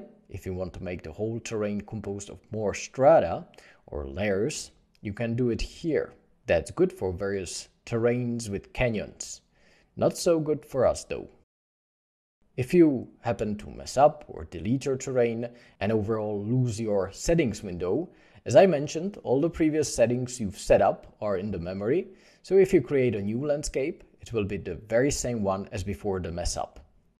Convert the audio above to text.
If you want to make the whole terrain composed of more strata or layers, you can do it here. That's good for various terrains with canyons. Not so good for us though. If you happen to mess up or delete your terrain and overall lose your settings window, as I mentioned, all the previous settings you've set up are in the memory, so if you create a new landscape, it will be the very same one as before the mess up.